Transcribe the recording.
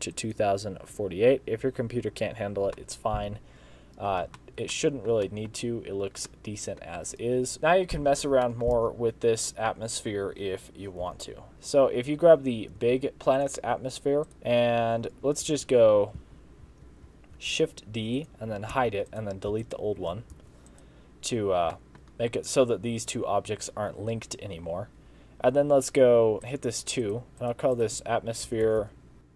to 2048. If your computer can't handle it, it's fine. It shouldn't really need to. It looks decent as is. Now you can mess around more with this atmosphere if you want to. So if you grab the big planet's atmosphere, and let's just go Shift D and then hide it and then delete the old one to make it so that these two objects aren't linked anymore. And then let's go hit this 2, and I'll call this atmosphere